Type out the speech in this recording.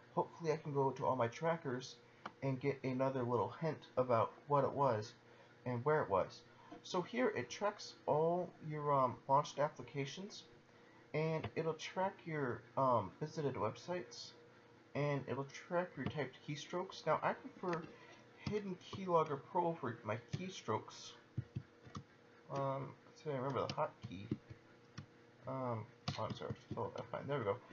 hopefully I can go to all my trackers and get another little hint about what it was and where it was. So here it tracks all your launched applications, and it'll track your visited websites, and it'll track your typed keystrokes. Now I prefer Hidden Keylogger Pro for my keystrokes. Let's see if I remember the hotkey. Oh, sorry, F9. There we go.